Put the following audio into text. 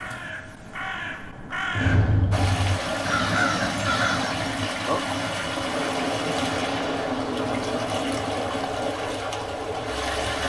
(no speech)